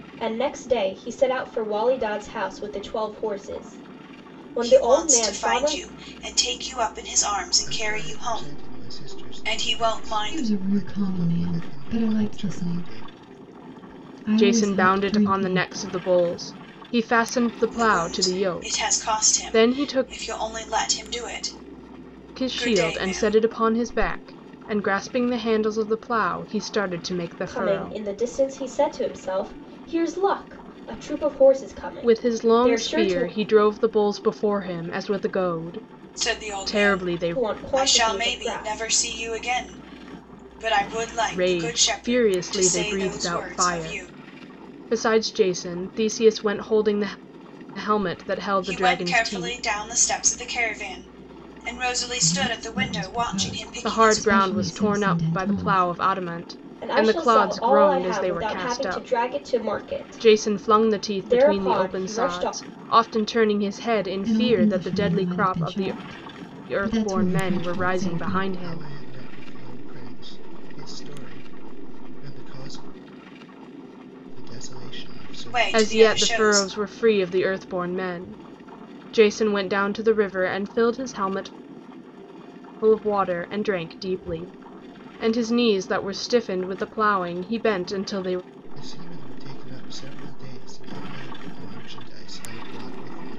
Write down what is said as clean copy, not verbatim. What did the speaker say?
And next day he set out for Wali Dad's house with the 12 horses. When the old man to find you and take you up in his arms and carry you home. And he won't mind. He was a rude, calm man, but I liked listening. Jason bounded upon the necks of the bulls. He fastened the plow to the yoke. It has cost him. Then he took if you'll only let him do it. His shield and set it upon his back, and grasping the handles of the plow, he started to make the furrow. In the distance he said to himself, "Here's luck! A troop of horses coming." With his long spear he drove the bulls before him as with a goad. Said the old Terribly man, I shall maybe never see you again, but I would like the good shepherd furiously to they breathed out fire. Besides Jason, Theseus went holding the helmet that held the dragon's teeth. He went carefully down the steps of the caravan, and Rosalie stood at the window watching him picking. The hard ground was torn up by the plow of adamant, and the clods groaned as they were cast up. Jason flung the teeth between the open sods, often turning his head in fear that the deadly crop of the earthborn men were rising behind him. As yet the furrows were free of the earthborn men. Jason went down to the river and filled his helmet full of water and drank deeply. And his knees that were stiffened with the plowing he bent until they were